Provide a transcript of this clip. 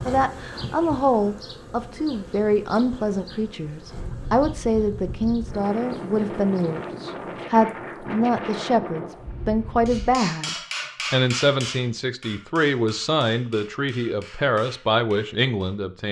That, on the whole, of two very unpleasant creatures, I would say that the king's daughter would have been the worst, had not the shepherds been quite as bad. And in 1763 was signed the Treaty of Paris, by which England obtained